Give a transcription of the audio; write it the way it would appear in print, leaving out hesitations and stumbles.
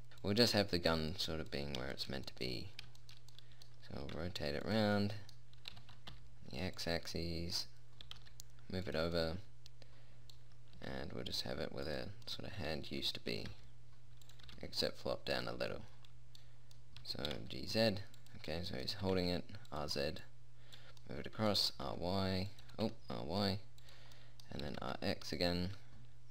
We'll just have the gun sort of being where it's meant to be. So we'll rotate it around the x-axis, move it over, and we'll just have it where the sort of hand used to be, except flop down a little. So GZ, okay, so he's holding it, RZ, move it across, RY, RY, and then RX again,